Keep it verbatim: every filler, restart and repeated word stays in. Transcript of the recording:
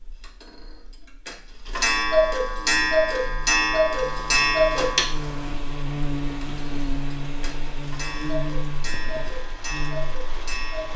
(no speech)